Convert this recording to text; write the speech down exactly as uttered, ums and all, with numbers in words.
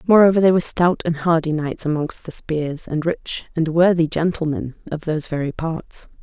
Moreover, they were stout and hardy knights amongst the spears, and rich and worthy gentlemen of those very parts.